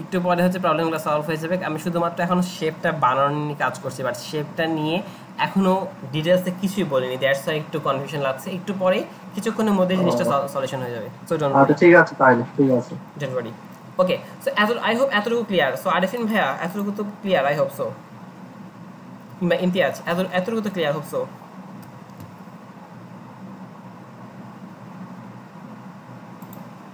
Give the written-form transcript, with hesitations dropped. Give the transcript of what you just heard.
একটু পরে হচ্ছে প্রবলেমগুলো সলভ হয়ে যাবে। আমি শুধুমাত্র এখন শেপটা বানানো নিয়ে কাজ করছি, বাট শেপটা নিয়ে এখনও ডিটেলসে কিছুই বলিনি, দ্যাটস ওয়াই একটু কনফিউশন লাগছে। একটু পরে কিছুক্ষণের মধ্যে জিনিসটা সলিউশন হয়ে যাবে। So don't worry. ঠিক আছে তাহলে, ঠিক আছে, don't worry. Okay, so I hope এতটুকু ক্লিয়ার। সো আরিফিন ভাইয়া এতটুকু তো clear, I hope so. Imtiaz এতটুকু তো ক্লিয়ার, হোপ সো।